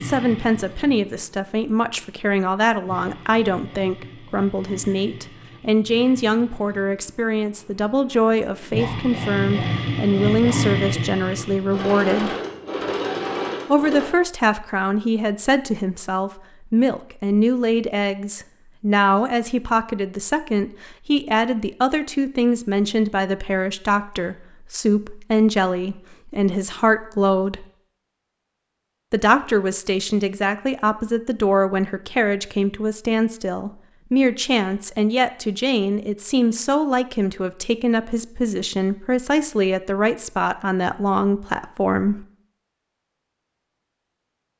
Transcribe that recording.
7 pence a penny of this stuff ain't much for carrying all that along, I don't think, grumbled his mate, and Jane's young porter experienced the double joy of faith confirmed and willing service generously rewarded. Over the first half-crown he had said to himself, milk and new-laid eggs. Now, as he pocketed the second, he added the other 2 things mentioned by the parish doctor, soup and jelly, and his heart glowed. The doctor was stationed exactly opposite the door when her carriage came to a standstill. Mere chance, and yet to Jane it seemed so like him to have taken up his position precisely at the right spot on that long platform.